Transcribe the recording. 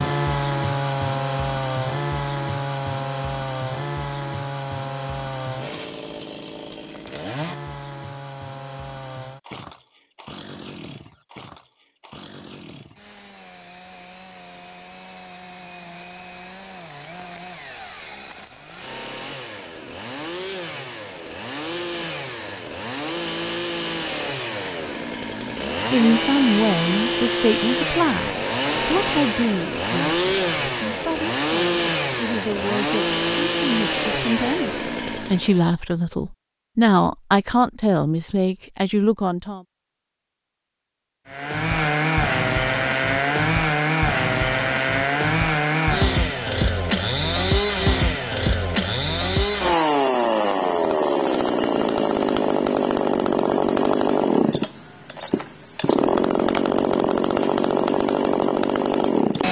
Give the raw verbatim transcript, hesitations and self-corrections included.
In some way the statement applies. What I do is but it is a worship infinite discontent." And she laughed a little. "Now, I can't tell, Miss Lake, as you look on Tom."